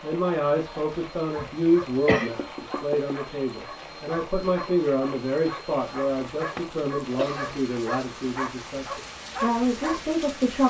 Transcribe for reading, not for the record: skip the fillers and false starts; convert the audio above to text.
and my eyes focused on a huge world map displayed on the table, and I put my finger on the very spot where I'd just determined longitude and latitude intersected. Well, is this date of the tropics?